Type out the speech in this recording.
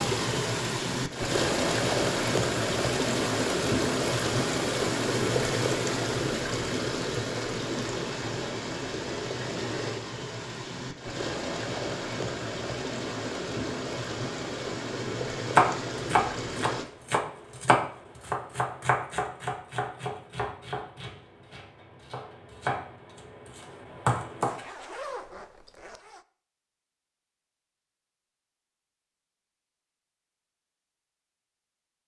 (no speech)